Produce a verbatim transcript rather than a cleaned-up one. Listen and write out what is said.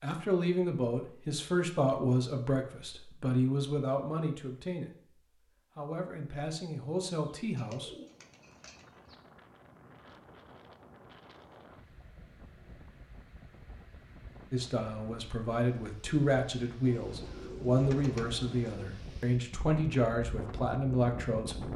After leaving the boat, his first thought was of breakfast, but he was without money to obtain it. However, in passing a wholesale tea house, his dial was provided with two ratcheted wheels, one the reverse of the other, arranged twenty jars with platinum electrodes